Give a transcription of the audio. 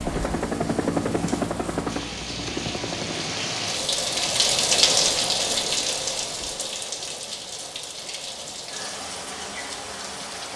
(no speech)